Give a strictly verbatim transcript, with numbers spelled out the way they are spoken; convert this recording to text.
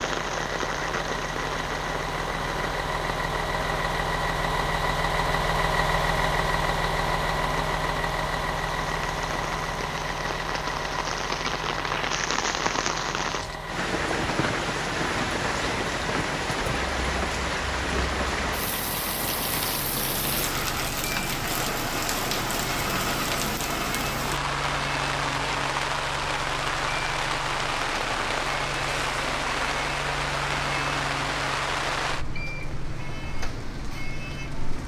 (no speech)